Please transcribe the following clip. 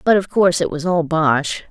But of course it was all bosh.